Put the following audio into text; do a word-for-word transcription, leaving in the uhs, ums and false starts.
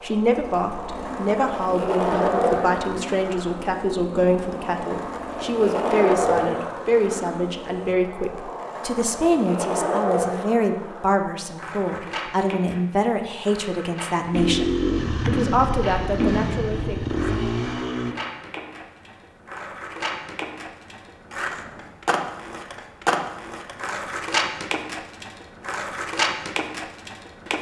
She never barked, never howled when people were biting strangers or Kaffirs or going for the cattle. She was very silent, very savage, and very quick. To the Spaniards, he was always very barbarous and cruel, out of an inveterate hatred against that nation. It was after that that the natural effect was...